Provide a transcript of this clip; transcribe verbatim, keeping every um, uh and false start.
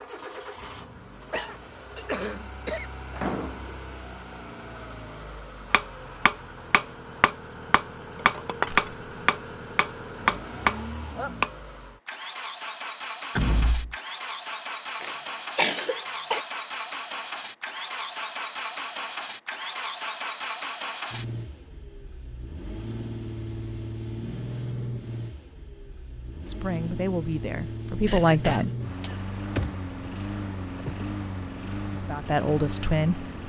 Spring, but they will be there for people like that. It's about that oldest twin.